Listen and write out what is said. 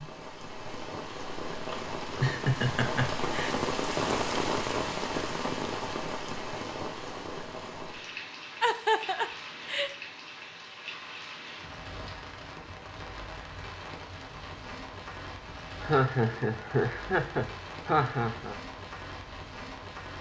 (no speech)